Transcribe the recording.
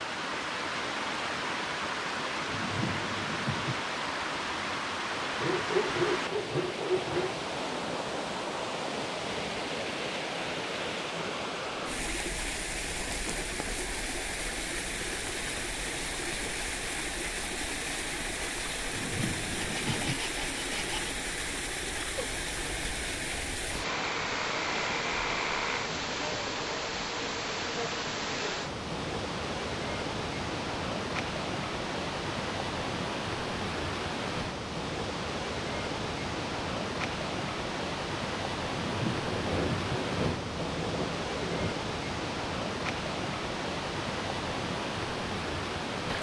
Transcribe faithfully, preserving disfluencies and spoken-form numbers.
(no speech)